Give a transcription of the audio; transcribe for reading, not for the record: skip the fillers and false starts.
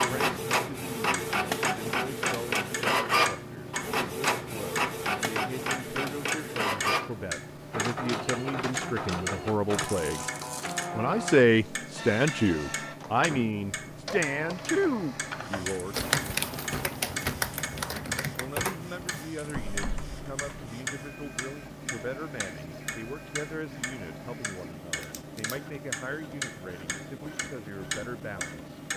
Quebec, as if he had suddenly been stricken with a horrible plague. When I say stand to, I mean stand to, he roared. When others members of the other units come up to the individual drilling for better manning, they work together as a unit, helping one another. They might make a higher unit rating simply because they are better balanced.